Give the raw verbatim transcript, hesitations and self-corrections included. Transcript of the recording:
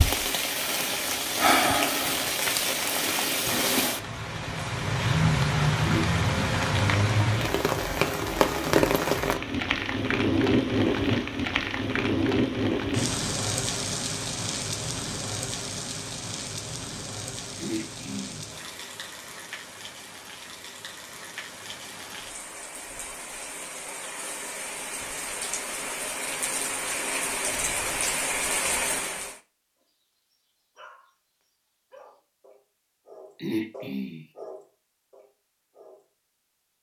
Mm-mm.